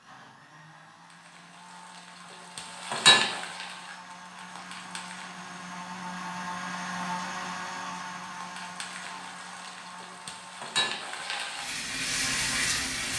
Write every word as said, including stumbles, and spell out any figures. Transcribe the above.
(no speech)